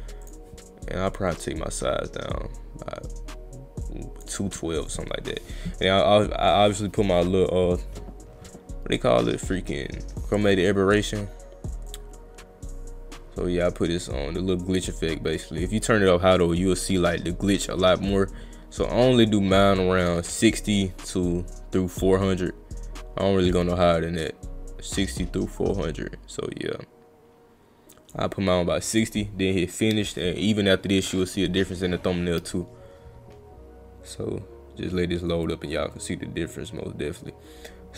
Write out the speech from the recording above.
and I'll probably take my size down by 212 or something like that. And I obviously put my little what they call it, freaking chromatic aberration. So yeah, I put this on the little glitch effect. Basically, if you turn it up high though, you'll see like the glitch a lot more. So I only do mine around 60 through 400. I don't really go no higher than that, 60 through 400. So yeah, I put mine on about 60, then hit finished, and even after this you will see a difference in the thumbnail too. So just let this load up and y'all can see the difference most definitely.